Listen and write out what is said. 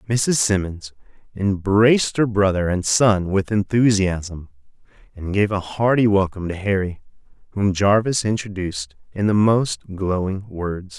Mrs. Simmons embraced her brother and son with enthusiasm and gave a hearty welcome to Harry, whom Jarvis introduced in the most glowing words.